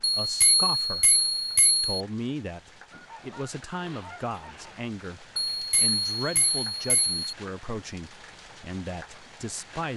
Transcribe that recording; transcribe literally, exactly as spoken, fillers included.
a scoffer, told me that it was a time of God's anger and dreadful judgments were approaching, and that, despite